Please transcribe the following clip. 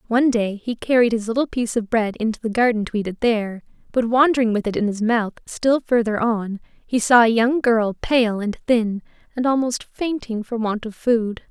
One day he carried his little piece of bread into the garden to eat it there, but wandering with it in his mouth still further on, he saw a young girl, pale and thin, and almost fainting for want of food.